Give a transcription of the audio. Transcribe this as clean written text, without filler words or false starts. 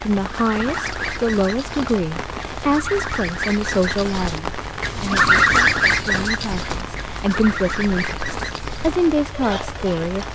from the highest to the lowest degree has his place on the social ladder, and it reflects passions and conflicting interests, as in Descartes' theory of